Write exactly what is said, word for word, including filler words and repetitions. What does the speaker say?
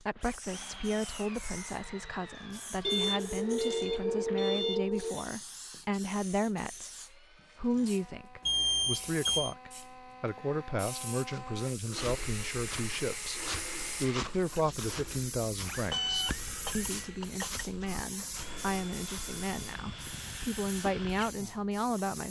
At breakfast, Pierre told the princess, his cousin, that he had been to see Princess Mary the day before, and had there met. Whom do you think? It was three o'clock. At a quarter past, a merchant presented himself to insure two ships. It was a clear profit of fifteen thousand francs. Easy to be an interesting man. I am an interesting man now. People invite me out and tell me all about my